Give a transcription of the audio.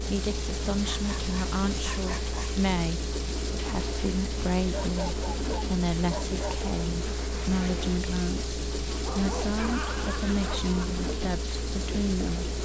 Edith's astonishment and her Aunt May would have been radiant when their letters came. Acknowledging glance, and the silent recognition that was dubbed between them.